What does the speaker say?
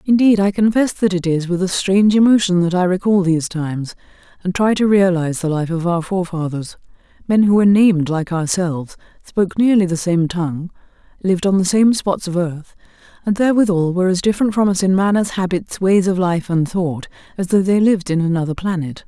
Indeed, I confess that it is with a strange emotion that I recall these times, and try to realize the life of our forefathers, men who were named like ourselves, spoke nearly the same tongue, lived on the same spots of earth, and therewithal were as different from us in manners, habits, ways of life and thought, as though they lived in another planet.